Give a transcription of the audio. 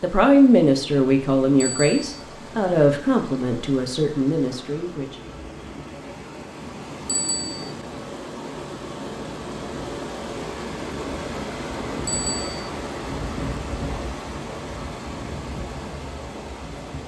The Prime Minister, we call him, Your Grace, out of compliment to a certain ministry which...